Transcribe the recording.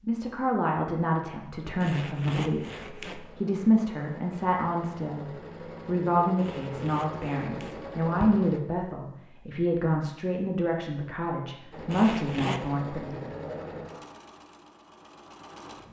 Mr. Carlyle did not attempt to turn her from her belief. He dismissed her, and sat on still, revolving the case in all its bearings. Now I knew that Bethel, if he had gone straight in the direction of the cottage, must have known Thorn Clinton.